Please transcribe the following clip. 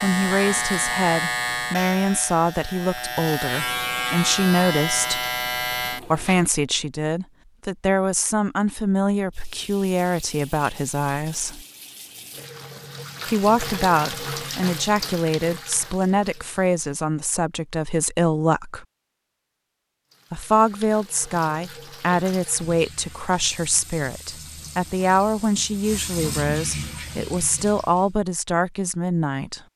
When he raised his head, Marian saw that he looked older, and she noticed, or fancied she did, that there was some unfamiliar peculiarity about his eyes. He walked about and ejaculated splenetic phrases on the subject of his ill luck. A fog-veiled sky added its weight to crush her spirit. At the hour when she usually rose, it was still all but as dark as midnight.